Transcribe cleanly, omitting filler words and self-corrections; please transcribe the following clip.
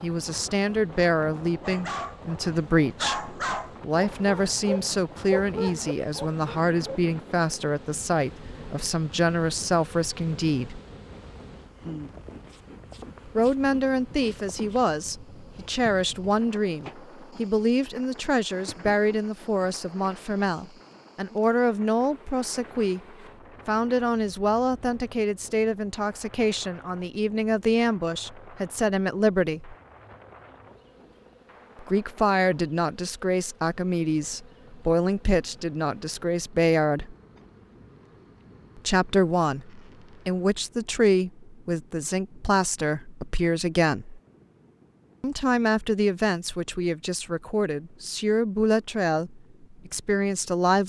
He was a standard-bearer leaping into the breach. Life never seems so clear and easy as when the heart is beating faster at the sight of some generous self-risking deed. Roadmender and thief as he was, he cherished one dream. He believed in the treasures buried in the forest of Montfermeil, an order of Nol Prosequi, founded on his well-authenticated state of intoxication on the evening of the ambush, had set him at liberty. Greek fire did not disgrace Archimedes. Boiling pitch did not disgrace Bayard. Chapter 1, in which the tree with the zinc plaster appears again. Some time after the events which we have just recorded, Sieur Boulatruelle experienced a lively